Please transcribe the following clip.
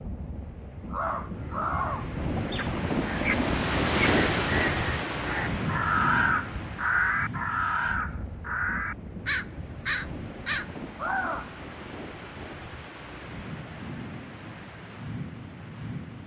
(no speech)